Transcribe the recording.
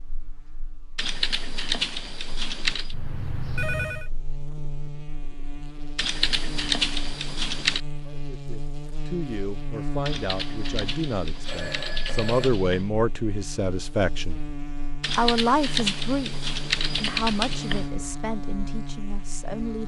To you, or find out, which I do not expect, some other way more to his satisfaction. Our life is brief, and how much of it is spent in teaching us only